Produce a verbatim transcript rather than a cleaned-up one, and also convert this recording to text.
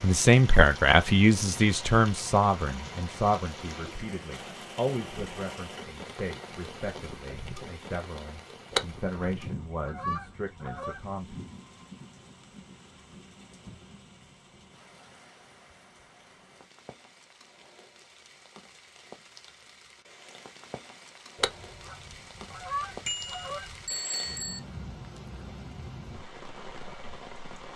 In the same paragraph, he uses these terms sovereign and sovereignty repeatedly, always with reference to the state, respectively, as several confederation was in strictness or comity.